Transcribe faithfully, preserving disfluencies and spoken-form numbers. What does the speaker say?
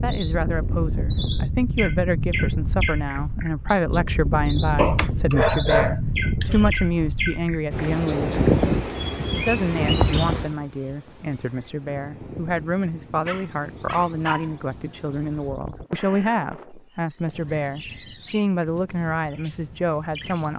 That is rather a poser. I think you had better give her some supper now, and a private lecture by and by, said Mister Bear, too much amused to be angry at the young lady. A dozen nails if you want them, my dear, answered Mister Bear, who had room in his fatherly heart for all the naughty, neglected children in the world. Who shall we have? Asked Mister Bear, seeing by the look in her eye that Missus Joe had someone